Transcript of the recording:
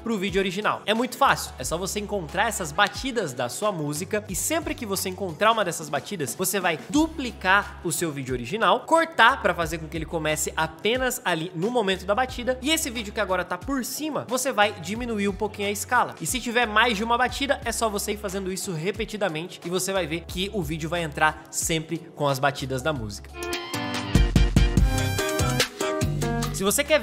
pro vídeo original. É muito fácil, é só você encontrar essas batidas da sua música e sempre que você encontrar uma dessas batidas, você vai duplicar o seu vídeo original, cortar para fazer com que ele comece apenas ali no momento da batida, e esse vídeo que agora tá por cima, você vai diminuir um pouquinho a escala. E se tiver mais de uma batida, é só você ir fazendo isso repetidamente e você vai ver que o vídeo vai entrar sempre com as batidas da música. Se você quer